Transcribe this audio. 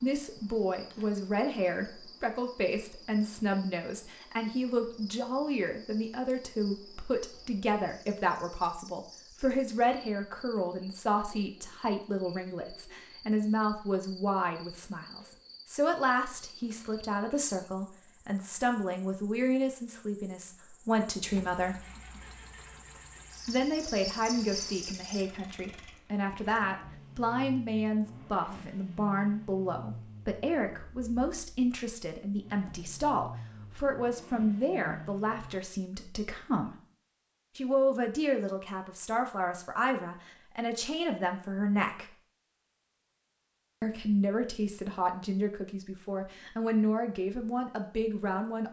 This boy was red-haired, freckle-faced, and snub-nosed, and he looked jollier than the other two put together, if that were possible, for his red hair curled in saucy, tight little ringlets, and his mouth was wide with smiles. So at last he slipped out of the circle, and stumbling with weariness and sleepiness, went to Tree Mother. Then they played hide-and-go-seek in the hay country, and after that, blind man's buff in the barn below. But Eric was most interested in the empty stall, for it was from there the laughter seemed to come. He wove a dear little cap of starflowers for Ivra, and a chain of them for her neck. Eric had never tasted hot ginger cookies before, and when Nora gave him one, a big round one